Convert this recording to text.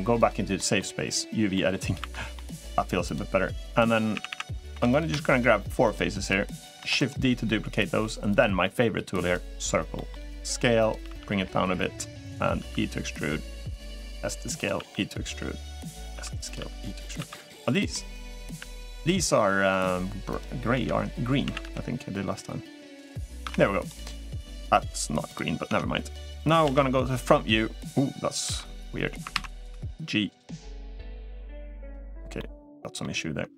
Go back into the safe space, UV editing. That feels a bit better. And then I'm just gonna grab 4 faces here. Shift D to duplicate those, and then my favorite tool here, circle. Scale, bring it down a bit, and E to extrude. S to scale, E to extrude. S to scale, E to extrude. Oh, these are gray, aren't green? I think I did last time. There we go. That's not green, but never mind. Now we're gonna go to the front view. Ooh, that's weird. G. Okay, got some issue there.